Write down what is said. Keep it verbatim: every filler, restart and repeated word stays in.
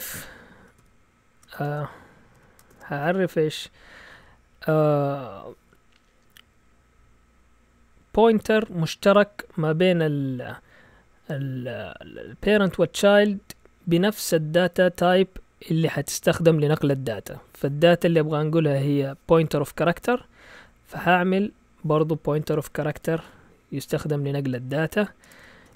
آه هعرف ايش آه بوينتر مشترك ما بين ال البيرنت والتشايلد بنفس الداتا تايب اللي هتستخدم لنقل الداتا. فالداتا اللي ابغى نقولها هي pointer of character، فهعمل برضو pointer of character يستخدم لنقل الداتا.